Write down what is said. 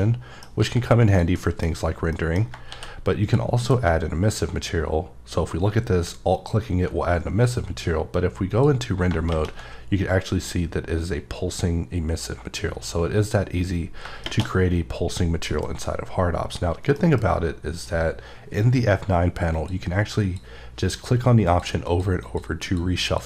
which can come in handy for things like rendering. But you can also add an emissive material. So if we look at this, alt-clicking it will add an emissive material. But if we go into render mode, you can actually see that it is a pulsing emissive material. So it is that easy to create a pulsing material inside of HardOps. Now, the good thing about it is that in the F9 panel, you can actually just click on the option over and over to reshuffle